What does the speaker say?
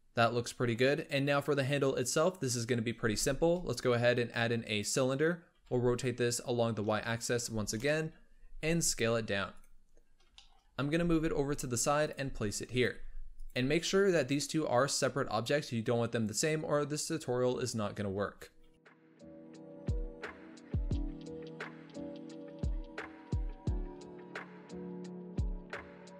That looks pretty good. And now for the handle itself, this is going to be pretty simple. Let's go ahead and add in a cylinder. We'll rotate this along the y-axis once again and scale it down. I'm going to move it over to the side and place it here. And make sure that these two are separate objects. You don't want them the same or this tutorial is not going to work.